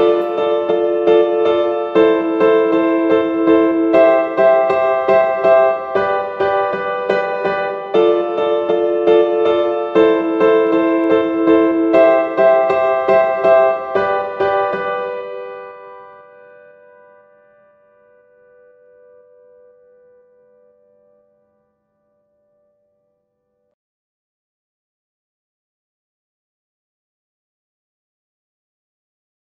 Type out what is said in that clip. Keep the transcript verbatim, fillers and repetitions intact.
(no speech)